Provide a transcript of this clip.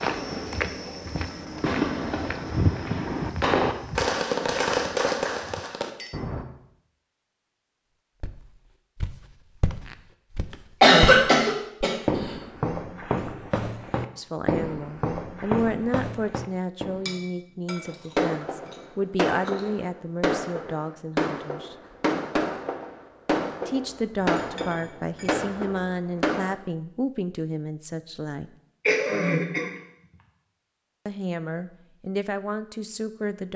Small animal, and were it not for its natural, unique means of defense, would be utterly at the mercy of dogs and hunters. Teach the dog to bark by hissing him on and clapping, whooping to him, and such like. A hammer, and if I want to succour the